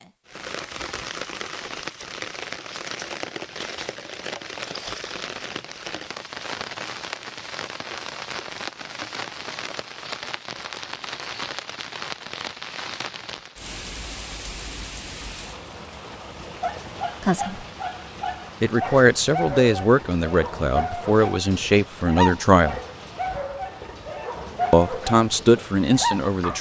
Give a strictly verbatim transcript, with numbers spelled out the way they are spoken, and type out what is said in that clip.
Cousin. It required several days' work on the Red Cloud before it was in shape for another trial. Tom stood for an instant over the